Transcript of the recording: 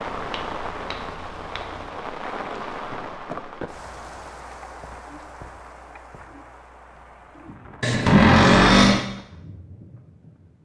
(no speech)